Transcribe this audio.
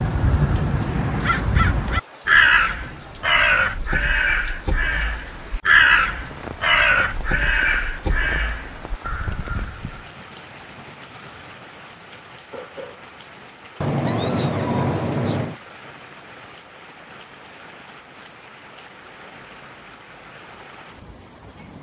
(no speech)